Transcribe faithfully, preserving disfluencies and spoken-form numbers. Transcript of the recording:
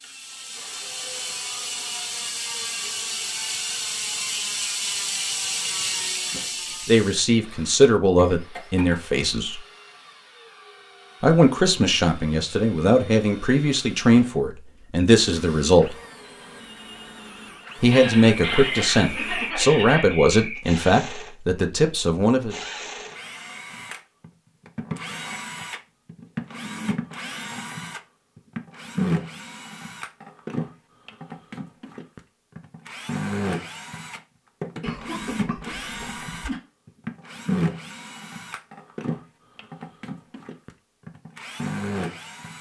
They received considerable of it in their faces. I went Christmas shopping yesterday without having previously trained for it, and this is the result. He had to make a quick descent. So rapid was it, in fact, that the tips of one of his